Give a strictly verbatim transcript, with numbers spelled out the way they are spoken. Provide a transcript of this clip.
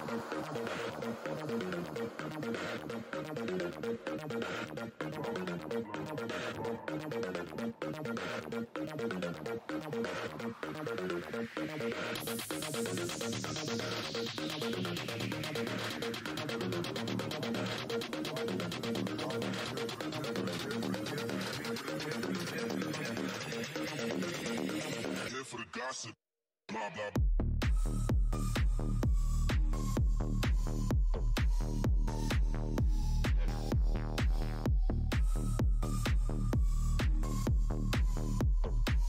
Here for the gossip, blah blah.